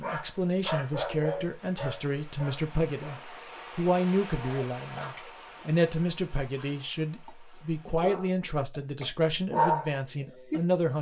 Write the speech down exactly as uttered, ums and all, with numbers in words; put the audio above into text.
an explanation of his character and history to Mister Peggotty, who I knew could be relied on, and that to Mister Peggotty should be quietly entrusted the discretion of advancing another